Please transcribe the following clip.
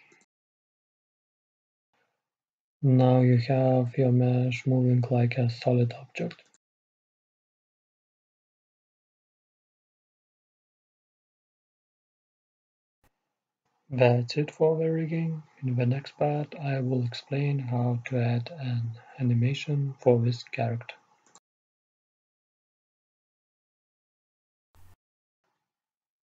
Now you have your mesh moving like a solid object. That's it for the rigging. In the next part, I will explain how to add an animation for this character.